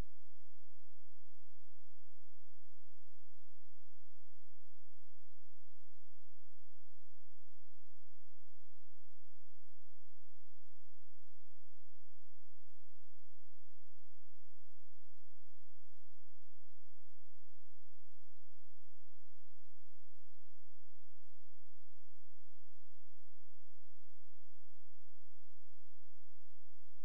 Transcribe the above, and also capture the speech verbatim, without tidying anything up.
(no speech)